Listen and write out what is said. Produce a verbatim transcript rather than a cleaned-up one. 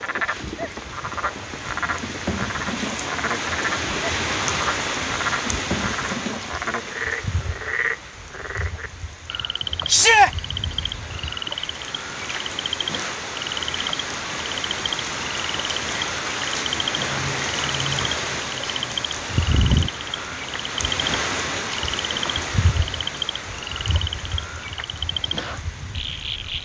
(no speech)